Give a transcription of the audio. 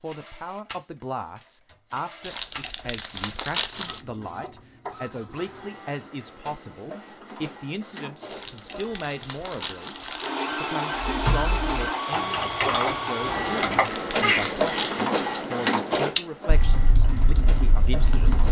for the power of the glass after it has refracted the light as obliquely as is possible. If the incidence is still made more oblique, it becomes too strong to let any power go through, and by property causes total reflections, obliquity of incidence,